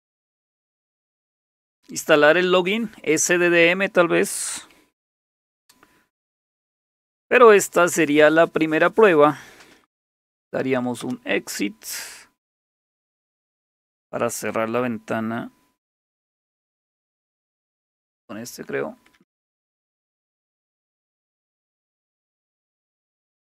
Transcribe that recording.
Instalar el login SDDM tal vez. Pero esta sería la primera prueba. Daríamos un exit para cerrar la ventana. Con este creo.